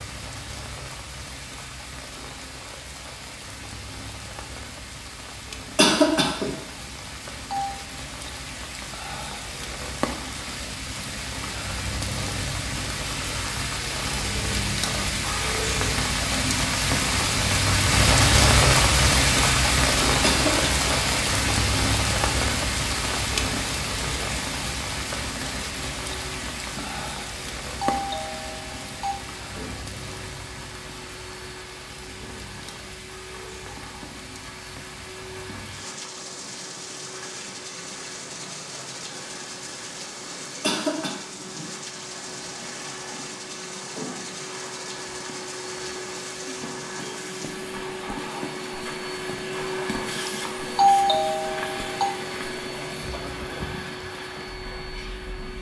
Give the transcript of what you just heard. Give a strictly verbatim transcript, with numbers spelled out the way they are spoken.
(no speech)